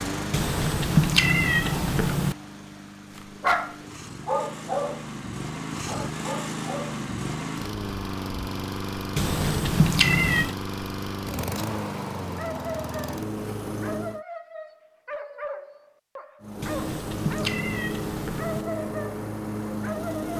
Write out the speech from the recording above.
(no speech)